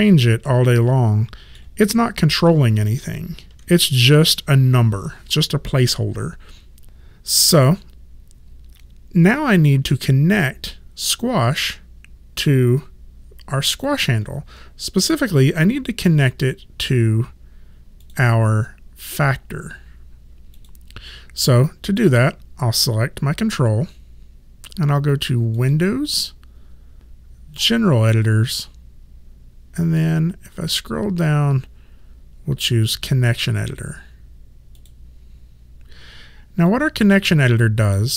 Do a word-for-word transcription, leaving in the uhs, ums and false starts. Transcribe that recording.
change it all day long, it's not controlling anything. It's just a number, just a placeholder. So now I need to connect squash to our squash handle. Specifically, I need to connect it to our factor. So to do that, I'll select my control and I'll go to Windows, General Editors, and then if I scroll down, we'll choose Connection Editor. Now what our Connection Editor does